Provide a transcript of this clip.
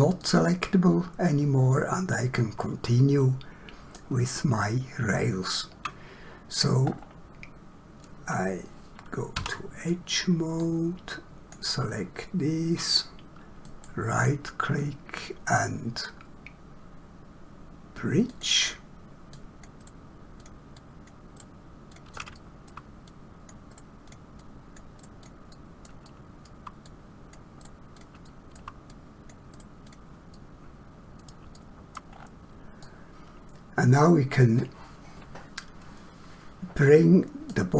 not selectable anymore, and I can continue with my rails. So I go to Edge Mode, select this, right click and Bridge. And now we can bring the